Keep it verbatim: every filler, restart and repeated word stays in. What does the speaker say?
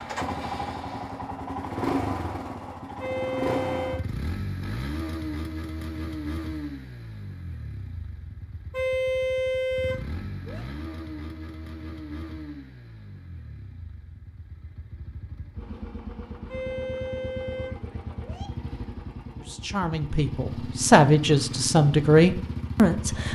Charming people, savages to some degree.